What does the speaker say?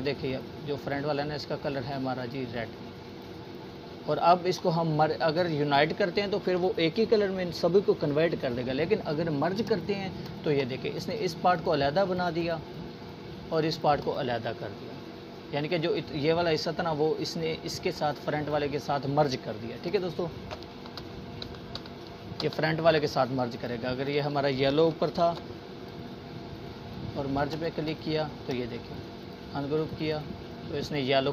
देखिए जो फ्रंट वाला ना इसका कलर है हमारा जी रेड, और अब इसको हम अगर यूनाइट करते हैं तो फिर वो एक ही कलर में सभी को कन्वर्ट कर देगा, लेकिन अगर मर्ज करते हैं तो ये देखिए इसने इस पार्ट को अलहदा बना दिया और इस पार्ट को अलहदा कर दिया, यानी कि जो ये वाला हिस्सा था ना वो इसने इसके साथ फ्रंट वाले के साथ मर्ज कर दिया। ठीक है दोस्तों, ये फ्रंट वाले के साथ मर्ज करेगा। अगर ये हमारा येलो ऊपर था और मर्ज पे क्लिक किया तो ये देखिए अनग्रुप किया तो इसने येलो